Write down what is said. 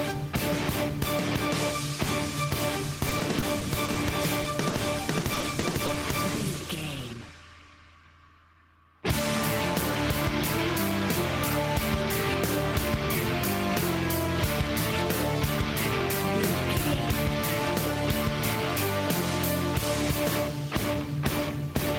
(no speech)